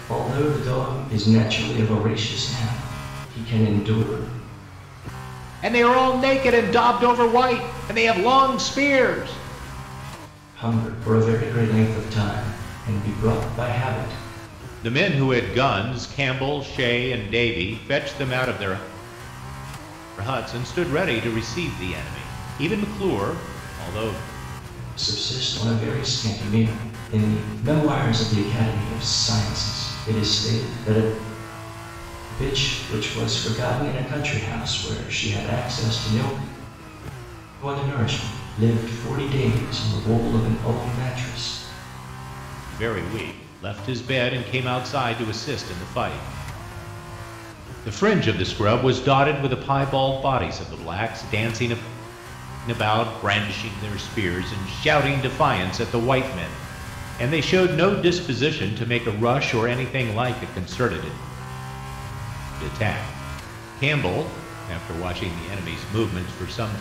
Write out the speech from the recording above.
Although the dog is naturally a voracious animal, he can endure. And they are all naked and daubed over white, and they have long spears. Hunger for a very great length of time, and be brought by habit. The men who had guns, Campbell, Shea, and Davy, fetched them out of their huts and stood ready to receive the enemy. Even McClure, although subsist on a very scanty meal. In the Memoirs of the Academy of Sciences, it is stated that a bitch which was forgotten in a country house where she had access to milk or the nourishment lived 40 days on the wool of an old mattress. Very weak, left his bed and came outside to assist in the fight. The fringe of the scrub was dotted with the piebald bodies of the blacks, dancing about, brandishing their spears and shouting defiance at the white men, and they showed no disposition to make a rush or anything like a concerted attack. Campbell, after watching the enemy's movements for some